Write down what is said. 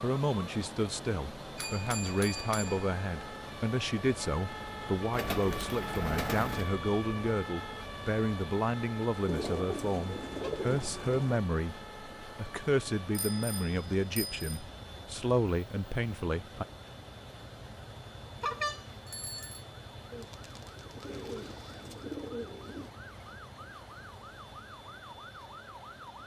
For a moment she stood still, her hands raised high above her head, and as she did so, the white robe slipped from her down to her golden girdle, bearing the blinding loveliness of her form. Curse her memory. Accursed be the memory of the Egyptian. Slowly and painfully,